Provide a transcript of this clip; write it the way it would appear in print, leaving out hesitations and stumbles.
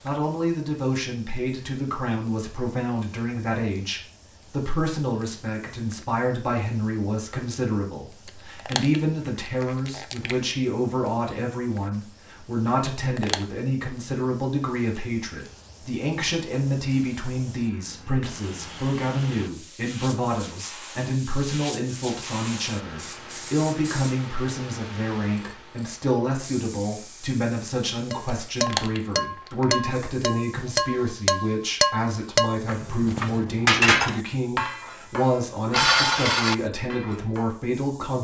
Not only the devotion paid to the crown was profound during that age; the personal respect inspired by Henry was considerable; and even the terrors with which he overawed every one were not attended with any considerable degree of hatred. The ancient enmity between these princes broke out anew in bravadoes and in personal insults on each other, ill becoming persons of their rank, and still less suitable to men of such unquestioned bravery. Were detected in a conspiracy which, as it might have proved more dangerous to the king, was on its discovery attended with more fatal consequences.